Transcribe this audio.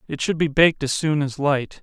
It should be baked as soon as light.